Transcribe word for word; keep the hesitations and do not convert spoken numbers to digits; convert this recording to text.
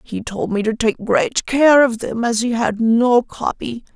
He told me to take great care of them as he had no copy.